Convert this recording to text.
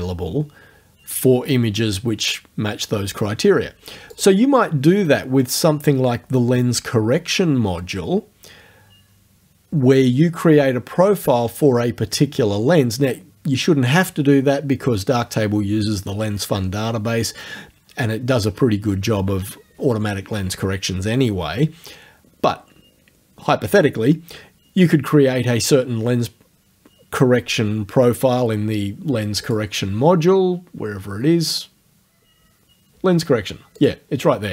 available for images which match those criteria. So you might do that with something like the lens correction module, where you create a profile for a particular lens. Now, you shouldn't have to do that because Darktable uses the LensFun database and it does a pretty good job of automatic lens corrections anyway. But hypothetically, you could create a certain lens correction profile in the lens correction module, wherever it is. Lens correction. Yeah, it's right there.